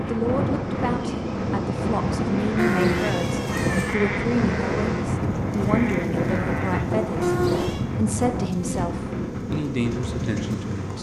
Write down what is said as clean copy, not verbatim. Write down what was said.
The Lord looked about him at the flocks of newly made birds, who were pruning their wings, and wondering at their bright feathers, and said to himself, "Many dangers attend to